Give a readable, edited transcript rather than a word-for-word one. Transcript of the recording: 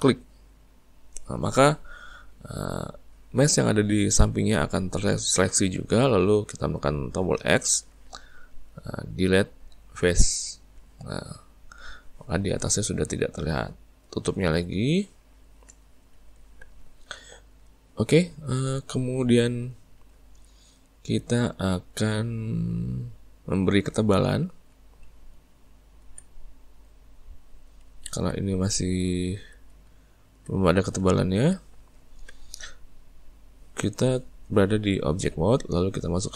klik. Nah, maka mesh yang ada di sampingnya akan terseleksi juga, lalu kita menekan tombol X, delete face. Nah, maka di atasnya sudah tidak terlihat. Tutupnya lagi. Oke, kemudian kita akan memberi ketebalan. Karena ini masih belum ada ketebalannya, kita berada di object mode, lalu kita masuk